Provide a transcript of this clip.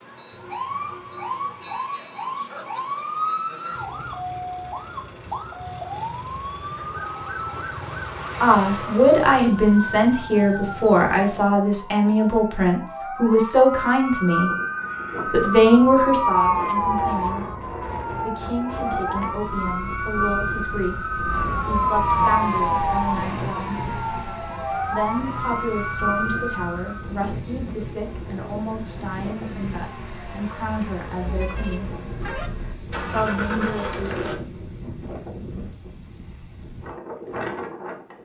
Ah, would I had been sent here before I saw this amiable prince, who was so kind to me. But vain were her sobs and complainings. The king had taken opium to lull his grief. He slept soundly all night long. Then the populace stormed the tower, rescued the sick and almost dying princess, and crowned her as their queen. Fell dangerously sick.